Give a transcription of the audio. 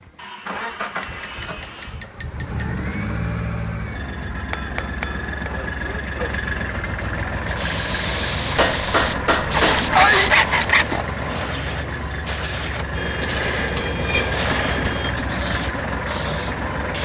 (no speech)